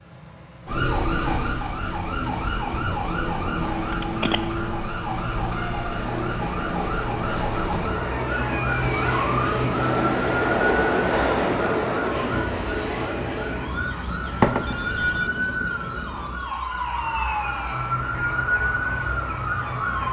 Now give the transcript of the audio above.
(no speech)